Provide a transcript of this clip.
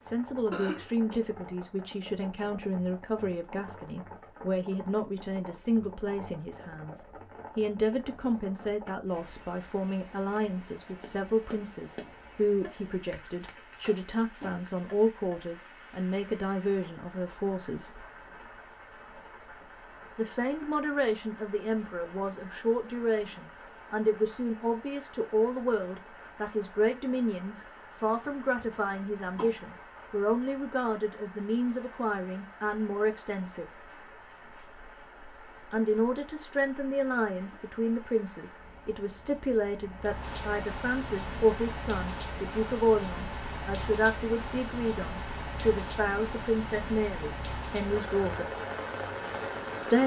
Sensible of the extreme difficulties which he should encounter in the recovery of Gascony, where he had not retained a single place in his hands, he endeavored to compensate that loss by forming alliances with several princes, who, he projected, should attack France on all quarters, and make a diversion of her forces. The feigned moderation of the emperor was of short duration, and it was soon obvious to all the world that his great dominions, far from gratifying his ambition, were only regarded as the means of acquiring and more extensive. And in order to strengthen the alliance between the princes, it was stipulated that either Francis or his son, the Duke of Orleans, as should afterwards be agreed on, should espouse the Princess Mary, Henry's daughter.